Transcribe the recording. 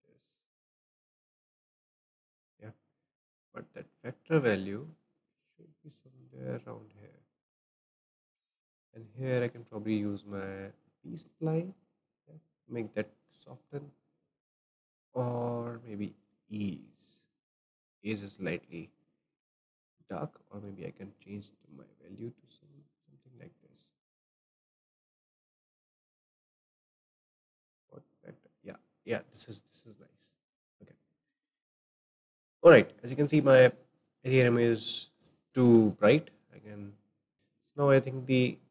this. Yeah, but that vector value should be somewhere around here. And here I can probably use my B-spline, yeah, make that soften, or maybe ease. Ease is slightly dark, or maybe I can change my value to something like this. What factor? Yeah, this is nice. Okay. All right, as you can see, my Ethereum is too bright. So now I think the